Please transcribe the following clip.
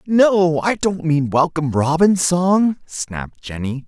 No, I don't mean Welcome Robin song, snapped Jenny.